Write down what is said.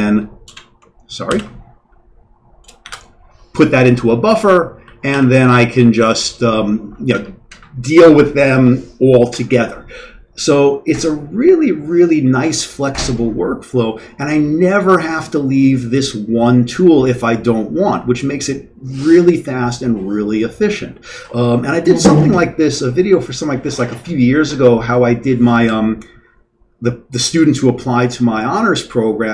and put that into a buffer, and then I can just deal with them all together. So it's a really, really nice flexible workflow, and I never have to leave this one tool if I don't want, which makes it really fast and really efficient. And I did something like this, a video for something like this, like a few years ago, how I did my the students who applied to my honors program.